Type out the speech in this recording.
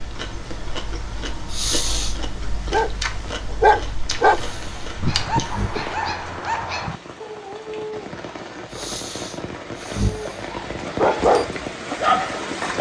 (no speech)